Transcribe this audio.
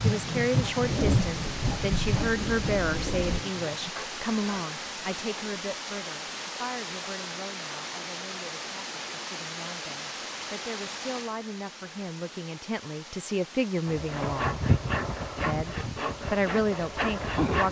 He was carried a short distance, then she heard her bearer say in English, "Come along, I take her a bit further." The fires were burning low now, although many of the captives were sitting round them, but there was still light enough for him, looking intently, to see a figure moving along. "Dead? But I really don't think," walked